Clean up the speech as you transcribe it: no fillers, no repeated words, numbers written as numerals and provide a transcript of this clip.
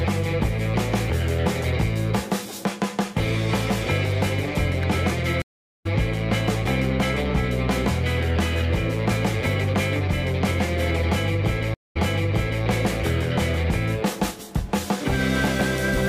(no speech)